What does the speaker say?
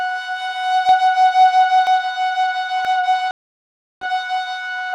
(no speech)